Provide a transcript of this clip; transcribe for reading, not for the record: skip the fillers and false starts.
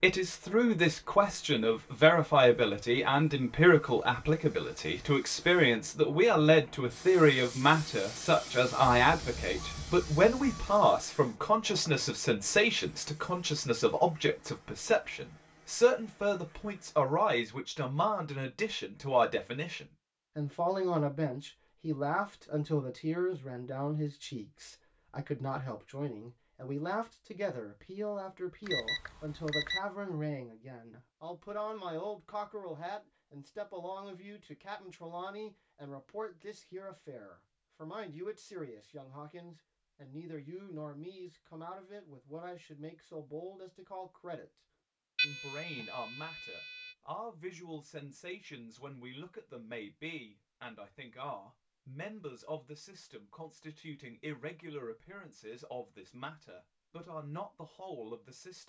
It is through this question of verifiability and empirical applicability to experience that we are led to a theory of matter such as I advocate. But when we pass from consciousness of sensations to consciousness of objects of perception, certain further points arise which demand an addition to our definition. And falling on a bench, he laughed until the tears ran down his cheeks. I could not help joining, and we laughed together, peal after peal, until the tavern rang again. I'll put on my old cockerel hat and step along of you to Captain Trelawney and report this here affair. For mind you, it's serious, young Hawkins, and neither you nor me's come out of it with what I should make so bold as to call credit. Brain are matter. Our visual sensations when we look at them may be, and I think are, members of the system constituting irregular appearances of this matter, but are not the whole of the system.